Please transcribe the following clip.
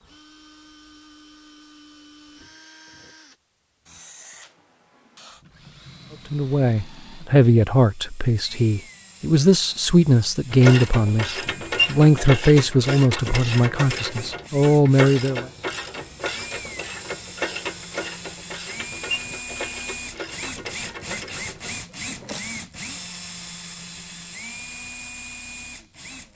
And away, heavy at heart, paced he. It was this sweetness that gained upon me. At length her face was almost a part of my consciousness. Oh, Mary, there lay.